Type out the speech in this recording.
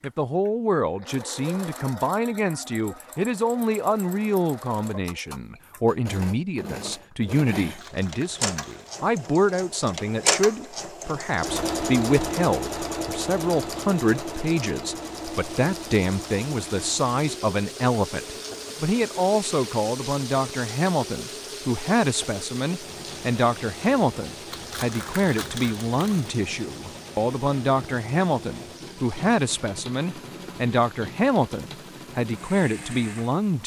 If the whole world should seem to combine against you, it is only unreal combination, or intermediateness to unity and disunity. I blurt out something that should, perhaps, be withheld for several hundred pages, but that damn thing was the size of an elephant. But he had also called upon Dr. Hamilton, who had a specimen, and Dr. Hamilton had declared it to be lung tissue. Called upon Dr. Hamilton, who had a specimen, and Dr. Hamilton had declared it to be lung tissue.